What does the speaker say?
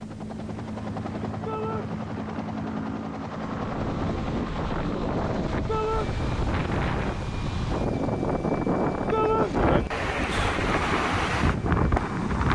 (no speech)